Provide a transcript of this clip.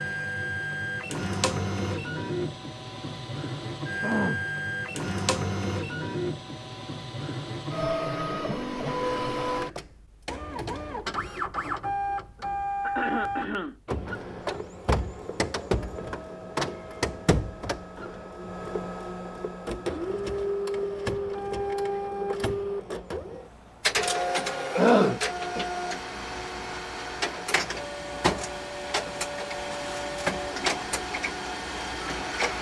(no speech)